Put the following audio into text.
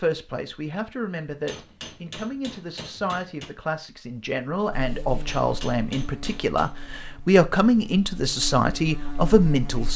first place, we have to remember that in coming into the society of the classics in general, and of Charles Lamb in particular, we are coming into the society of a mental